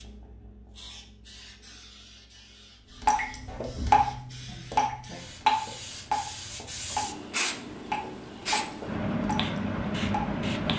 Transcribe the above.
(no speech)